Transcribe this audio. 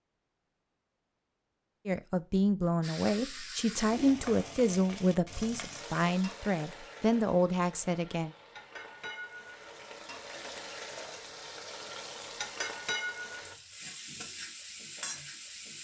Of being blown away, she tied him to a thistle with a piece of fine thread. Then the old hag said again,